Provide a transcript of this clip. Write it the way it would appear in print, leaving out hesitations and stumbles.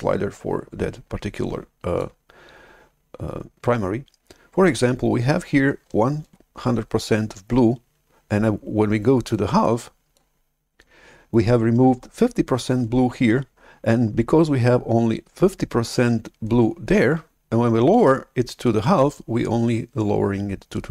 multiplier for that particular primary. For example, we have here 100% of blue, and when we go to the half, we have removed 50% blue here, and because we have only 50% blue there, and when we lower it to the half, we only lowering it to